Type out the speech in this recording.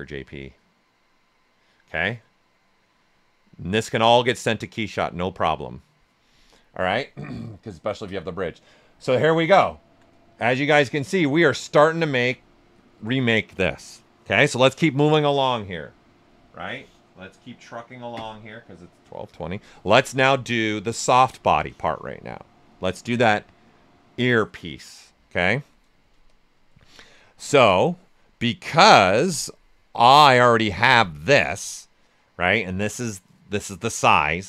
for JP. Okay. And this can all get sent to Keyshot, no problem. All right, because especially if you have the bridge. So here we go. As you guys can see, we are starting to remake this. Okay, so let's keep moving along here, right? Let's keep trucking along here because it's 12:20. Let's now do the soft body part right now. Let's do that earpiece, okay? So, because I already have this, right, and this is the size,